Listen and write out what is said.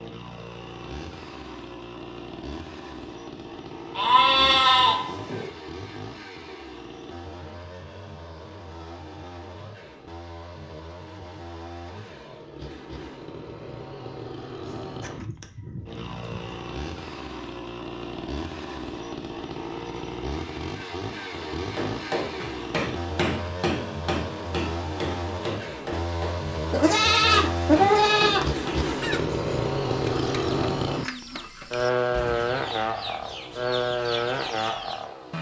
(no speech)